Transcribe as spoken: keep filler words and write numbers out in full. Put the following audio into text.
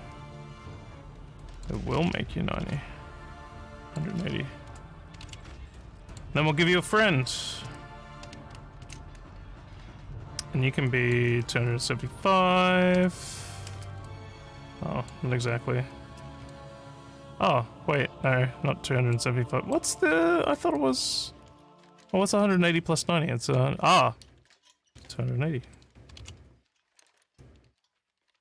It will make you ninety. one hundred eighty. Then we'll give you a friend. And you can be two hundred seventy-five. Oh, not exactly. Oh, wait, no, not two hundred seventy-five. What's the, I thought it was, oh, what's one hundred eighty plus ninety? It's, uh, ah, two hundred eighty.